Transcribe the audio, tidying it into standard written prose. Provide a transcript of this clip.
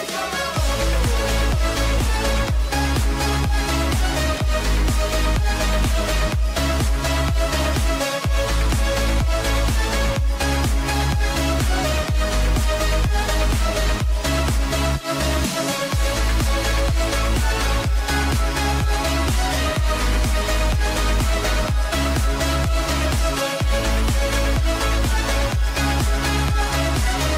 (no speech)